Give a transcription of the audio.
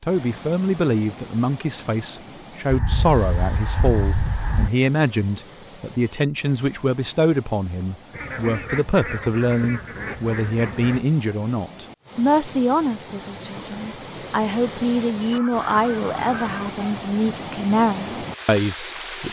Toby firmly believed that the monkey's face showed sorrow at his fall; and he imagined that the attentions which were bestowed upon him were for the purpose of learning whether he had been injured or not. "Mercy on us, little children! I hope neither you nor I will ever happen to meet a Chimera," which